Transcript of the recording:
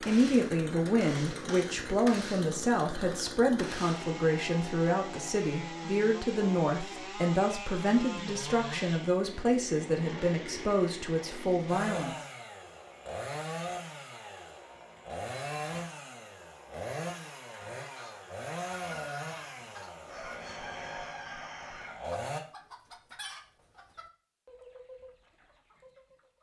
Immediately the wind, which, blowing from the south, had spread the conflagration throughout the city, veered to the north, and thus prevented the destruction of those places that had been exposed to its full violence.